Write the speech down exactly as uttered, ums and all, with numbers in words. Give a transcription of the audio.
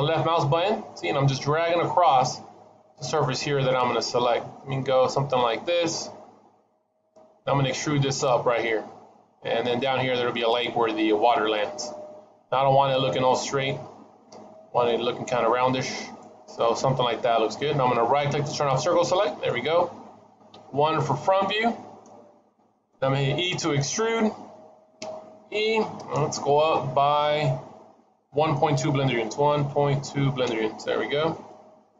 left mouse button, see, and I'm just dragging across the surface here that I'm going to select. Let me go something like this. I'm going to extrude this up right here. And then down here, there'll be a lake where the water lands. Now, I don't want it looking all straight. I want it looking kind of roundish. So something like that looks good. Now I'm going to right click to turn off circle select. There we go. One for front view. Then I'm going to hit E to extrude. E. Let's go up by one point two blender units. one point two blender units. There we go.